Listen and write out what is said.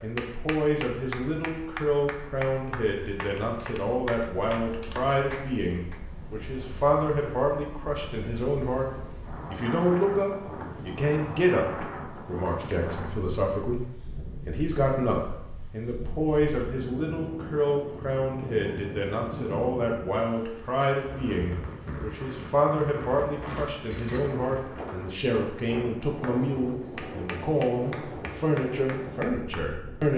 In the poise of his little crowned head did there not sit all that wild pride of being which his father had hardly crushed in his own heart? "If you don't look up, you can't get up," remarks Jackson philosophically. And he's gotten up. In the poise of his little crowned head did there not sit all that wild pride of being which his father had hardly crushed in his own heart? And the sheriff came and took my mule and my corn and furniture.